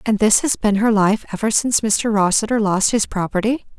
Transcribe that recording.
And this has been her life ever since Mr. Rossiter lost his property?